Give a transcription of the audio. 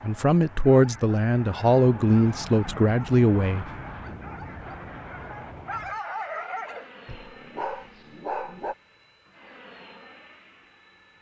and from it towards the land a hollow gleam slopes gradually away.